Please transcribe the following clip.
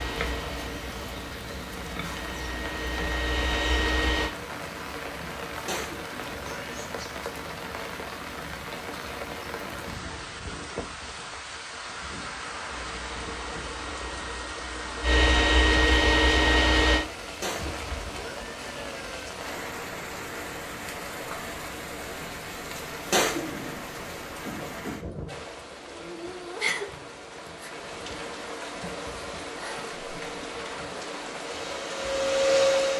(no speech)